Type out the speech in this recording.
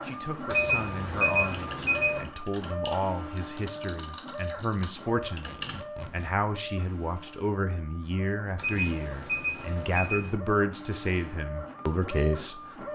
She took her son in her arms and told them all his history and her misfortunes, and how she had watched over him year after year and gathered the birds to save him. Overcase.